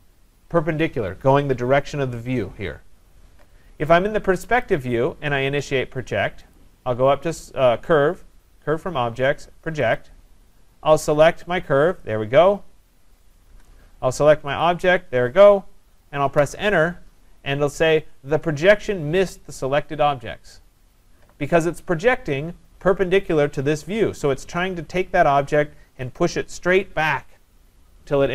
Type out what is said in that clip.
perpendicular, going the direction of the view here. If I'm in the perspective view and I initiate project, I'll go up to curve from objects, project. I'll select my curve, there we go. I'll select my object, there we go. And I'll press enter, and it'll say the projection missed the selected objects, because it's projecting perpendicular to this view. So it's trying to take that object and push it straight back till it